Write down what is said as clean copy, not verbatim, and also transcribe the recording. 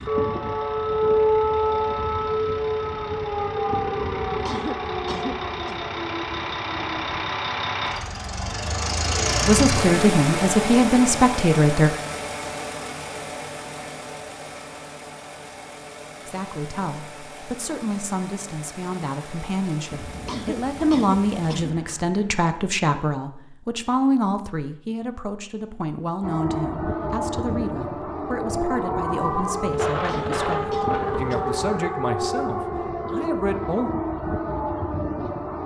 was as clear to him as if he had been a spectator at their... exactly tell, but certainly some distance beyond that of companionship. It led him along the edge of an extended tract of chaparral, which, following all three, he had approached at a point well known to him as to the Riedel, where it was parted by the open space already described. Picking up the subject myself, I have read